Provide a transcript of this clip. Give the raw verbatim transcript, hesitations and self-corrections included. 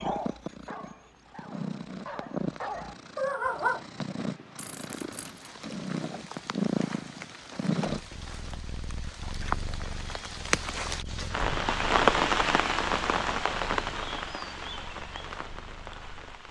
(no speech)